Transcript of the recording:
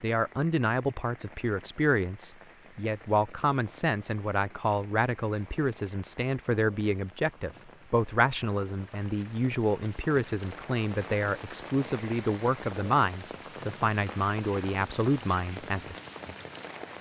They are undeniable parts of pure experience, yet while common sense and what I call radical empiricism stand for their being objective, both rationalism and the usual empiricism claim that they are exclusively the work of the mind, the finite mind or the absolute mind, as